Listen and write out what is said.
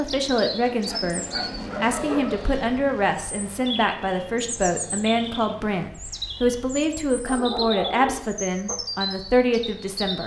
official at Regensburg, asking him to put under arrest and send back by the first boat a man called Brandt, who is believed to have come aboard at Absfothen on the 30th of December.